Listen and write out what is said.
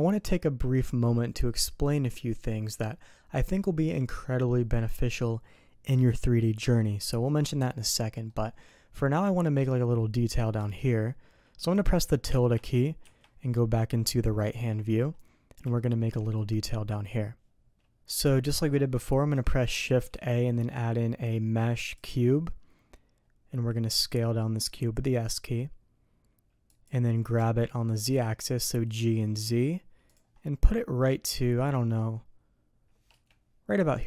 I want to take a brief moment to explain a few things that I think will be incredibly beneficial in your 3D journey. So we'll mention that in a second, but for now I want to make like a little detail down here. So I'm going to press the tilde key and go back into the right hand view, and we're going to make a little detail down here. So just like we did before, I'm going to press Shift A and then add in a mesh cube, and we're going to scale down this cube with the S key, and then grab it on the Z axis, so G and Z, and put it right to, I don't know, right about here.